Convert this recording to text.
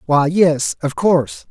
Why, yes, of course.